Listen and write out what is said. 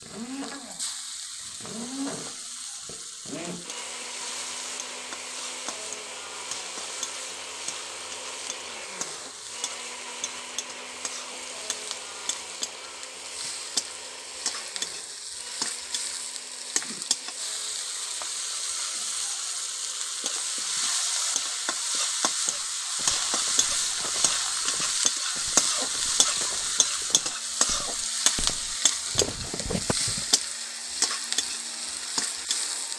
(no speech)